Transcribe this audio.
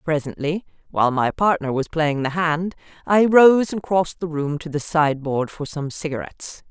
Presently, while my partner was playing the hand, I rose and crossed the room to the sideboard for some cigarettes.